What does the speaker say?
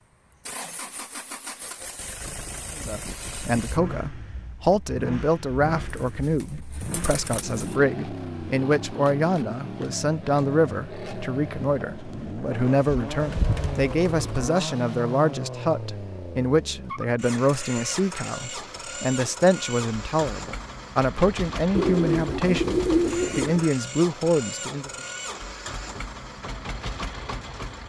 And the Koga halted and built a raft or canoe, Prescott says a brig, in which Orellana was sent down the river to reconnoiter, but who never returned. They gave us possession of their largest hut, in which they had been roasting a sea cow, and the stench was intolerable. On approaching any human habitation, the Indians blew horns to indicate